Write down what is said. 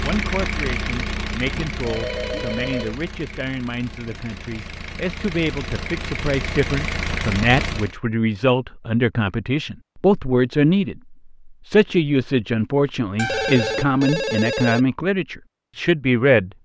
One corporation may control so many of the richest iron mines of the country as to be able to fix a price different from that which would result under competition. Both words are needed. Such a usage, unfortunately, is common in economic literature. It should be read